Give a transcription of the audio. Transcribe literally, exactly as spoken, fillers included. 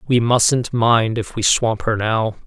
We mustn't mind if we swamp her now.